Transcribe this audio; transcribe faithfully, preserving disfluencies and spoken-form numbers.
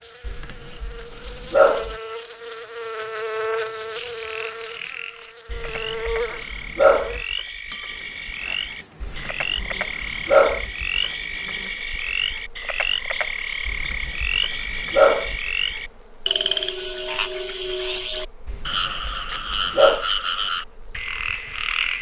(no speech)